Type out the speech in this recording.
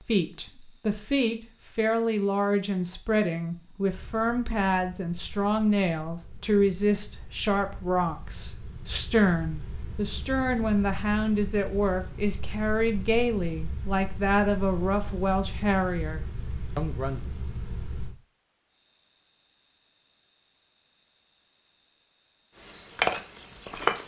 FEET. The feet, fairly large and spreading, with firm pads and strong nails to resist sharp rocks. STERN. The stern when the Hound is at work is carried gaily, like that of a rough Welsh Harrier. Run.